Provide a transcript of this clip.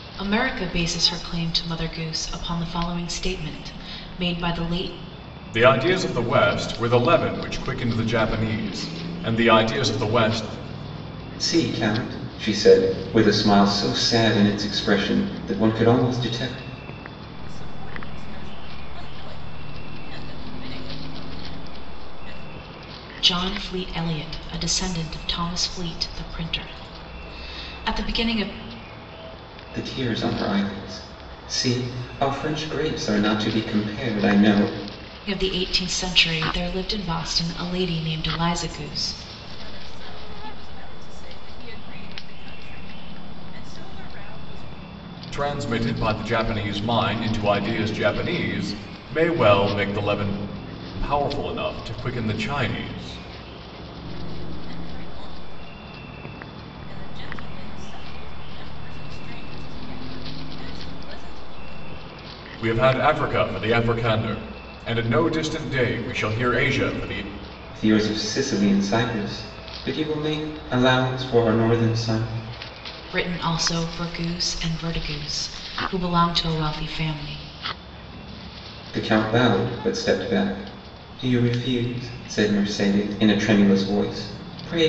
America bases her claim to Mother Goose upon the following statement, made by the late... The ideas of the West were the leaven which quickened the Japanese, and the ideas of the West... See, Count, she said, with a smile so sad in its expression that one could almost detect... John Fleet Eliot, a descendant of Thomas Fleet, the printer. At the beginning of... The tears on her eyelids. See, our French grapes are not to be compared, I know. Of the 18th century, there lived in Boston a lady named Eliza Goose. Transmitted by the Japanese mind into ideas Japanese may well make the leaven powerful enough to quicken the Chinese. We have had Africa for the Afrikander, and at no distant day we shall hear Asia for the ears of Sicily and Cyprus, but you will make allowance for our northern son. Written also for Goose and Vertigoose, who belonged to a wealthy family. The Count bowed, but stepped back. Do you refuse? Said Mercedes in a tremulous voice. Pray